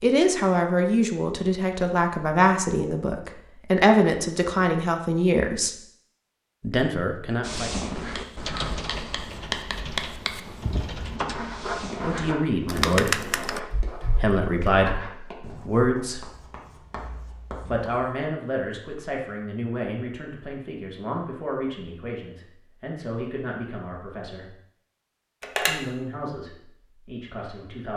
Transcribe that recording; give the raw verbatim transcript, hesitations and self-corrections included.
It is, however, usual to detect a lack of vivacity in the book, and evidence of declining health in years. Denver cannot quite... What do you read, my lord? Hamlet replied, Words. But our man of letters quit ciphering the new way and returned to plain figures long before reaching equations, and so he could not become our professor. Ten million houses, each costing two thousand